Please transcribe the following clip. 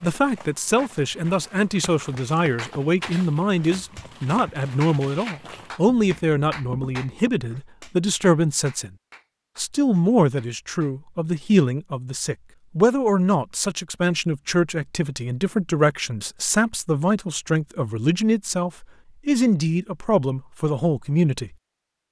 The fact that selfish and thus antisocial desires awake in the mind is not abnormal at all. Only if they are not normally inhibited, the disturbance sets in. Still more that is true of the healing of the sick. Whether or not such expansion of church activity in different directions saps the vital strength of religion itself is indeed a problem for the whole community.